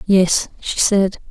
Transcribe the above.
"Yes," she said.